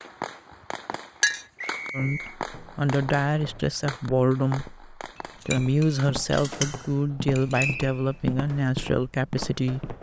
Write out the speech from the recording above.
And under dire stress of boredom, to amuse herself a good deal by developing a natural capacity